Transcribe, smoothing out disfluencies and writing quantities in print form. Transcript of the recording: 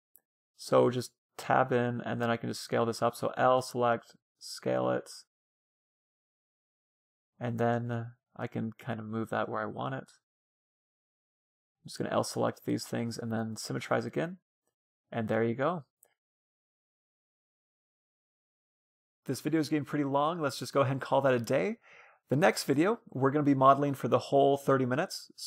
So just tab in, and then I can just scale this up. So L, select, scale it, and then I can kind of move that where I want it. I'm just going to L select these things and then symmetrize again, and there you go. This video is getting pretty long. Let's just go ahead and call that a day. The next video, we're going to be modeling for the whole 30 minutes.